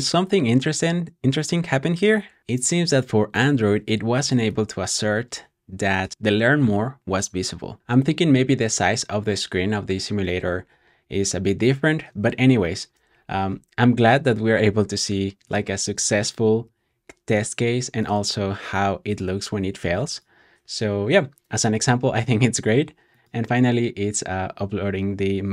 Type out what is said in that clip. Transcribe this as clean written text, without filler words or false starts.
Something interesting happened here. It seems that for Android, it wasn't able to assert that the learn more was visible. I'm thinking maybe the size of the screen of the simulator is a bit different, but anyways, I'm glad that we're able to see like a successful test case and also how it looks when it fails. So yeah, as an example, I think it's great. And finally, it's uploading the